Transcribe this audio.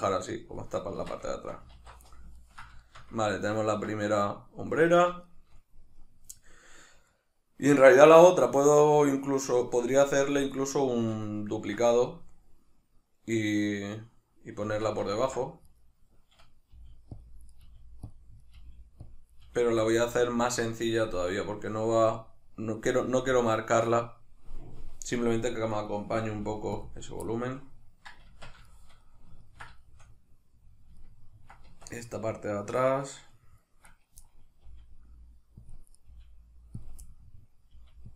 Ahora sí, como está para la parte de atrás. Vale, tenemos la primera hombrera. Y en realidad la otra podría hacerle incluso un duplicado y ponerla por debajo. Pero la voy a hacer más sencilla todavía porque no quiero marcarla. Simplemente que me acompañe un poco ese volumen. Esta parte de atrás.